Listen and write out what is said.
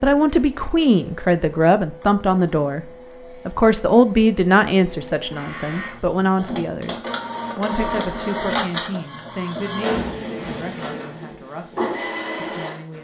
"But I want to be Queen!" cried the grub, and thumped on the door. Of course the old bee did not answer such nonsense, but went on to the others. One picked up a 2-quart canteen, saying good naturedly that he reckoned he wouldn't have to rustle it. This morning we